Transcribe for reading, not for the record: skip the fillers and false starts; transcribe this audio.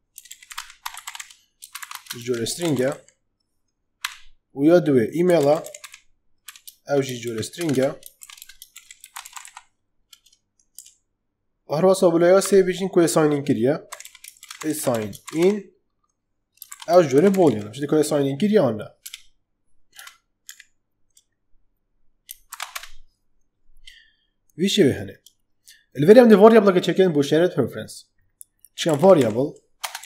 جۆرە سترینگە و یا دوێ ئیمێڵە ئەوژی جۆرە سترینگە هەروەسا بلایە سێ بێژین کۆی ساینین کردیە ساین ئین ئەو جۆرە بۆڵیانە شتی کۆی ساینین کردیانە وی شێوێ هەنێ الڤێری ئەم دێ ڤاریابڵەکە چێکێن بۆ شێنێت پرفرنس چیان ڤاریابڵ